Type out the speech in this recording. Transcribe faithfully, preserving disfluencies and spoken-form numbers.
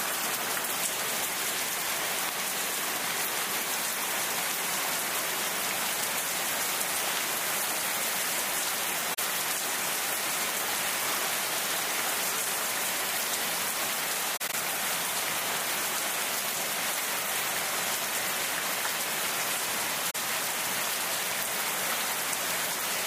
(no speech)